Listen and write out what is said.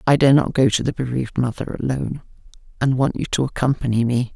I dare not go to the bereaved mother alone, and want you to accompany me.